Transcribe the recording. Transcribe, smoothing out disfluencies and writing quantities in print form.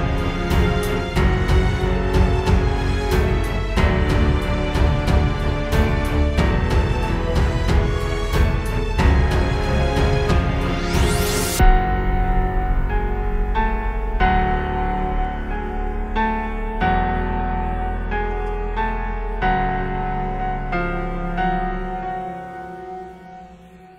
(no speech)